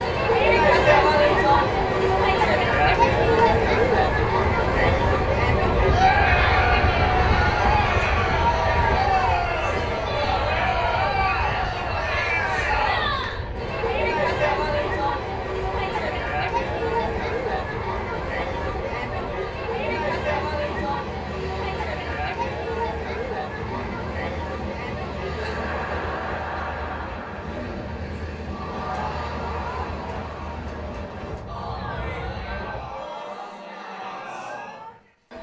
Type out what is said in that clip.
(no speech)